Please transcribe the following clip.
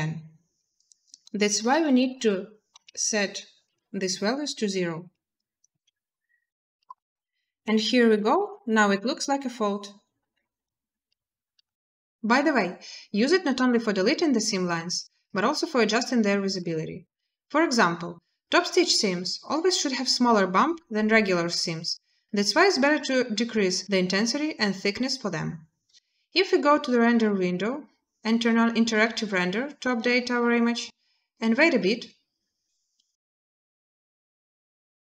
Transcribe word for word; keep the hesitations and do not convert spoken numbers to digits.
That's why we need to set these values to zero. And here we go. Now it looks like a fault. By the way, use it not only for deleting the seam lines, but also for adjusting their visibility. For example, top stitch seams always should have smaller bump than regular seams. That's why it's better to decrease the intensity and thickness for them. If we go to the render window and turn on interactive render to update our image, and wait a bit,